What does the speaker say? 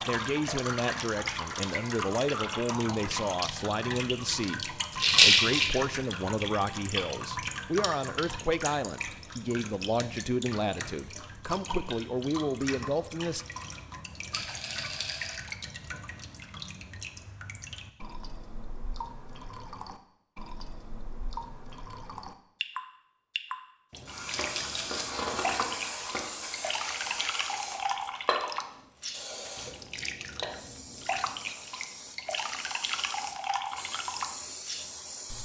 Their gaze went in that direction, and under the light of a full moon they saw, sliding into the sea, a great portion of one of the rocky hills. "We are on Earthquake Island." He gave the longitude and latitude. "Come quickly, or we will be engulfed in this..."